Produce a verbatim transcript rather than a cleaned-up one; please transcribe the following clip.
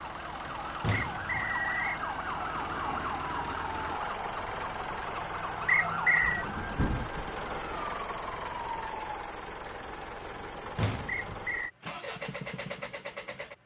(no speech)